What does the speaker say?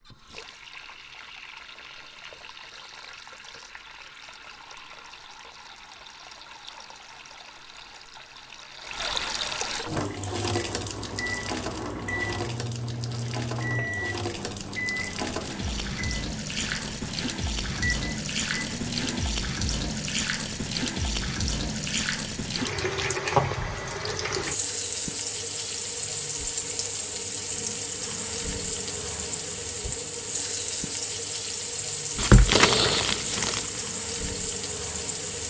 (no speech)